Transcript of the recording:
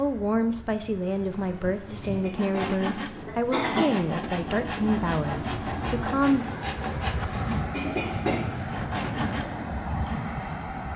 warm, spicy land of my birth, sang the canary bird, I will sing of thy dark green bowers, to calm